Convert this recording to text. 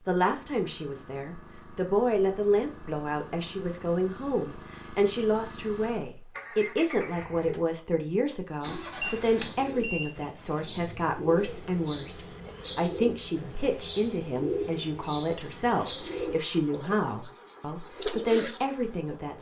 The last time she was there, the boy let the lamp blow out as she was going home, and she lost her way. It isn't like what it was 30 years ago, but then everything of that sort has got worse and worse. I think she'd pitch into him, as you call it, herself, if she knew how, but then everything of that